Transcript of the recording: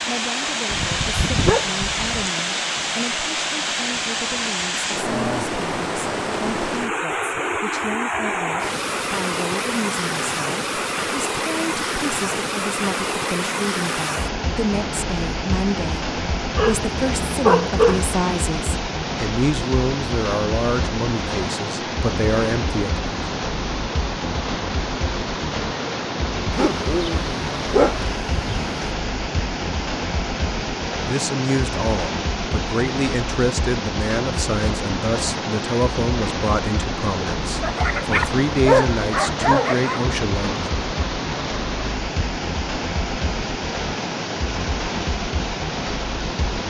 Madame de Villefort was sitting on an ottoman and impatiently turning over the leaves of some newspapers and pamphlets which young Edward, by way of amusing himself, was tearing to pieces before his mother could finish reading them. The next day, Monday, was the first sitting of the assizes. In these rooms there are large mummy cases, but they are empty at the present. This amused all, but greatly interested the man of science, and thus the telephone was brought into prominence. For 3 days and nights, 2 great ocean liners.